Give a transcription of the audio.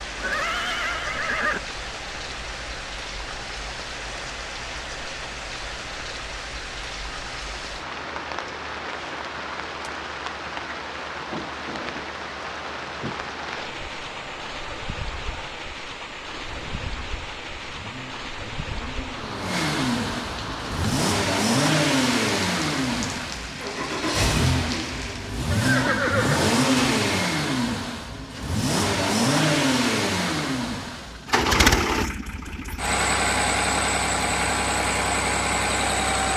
(no speech)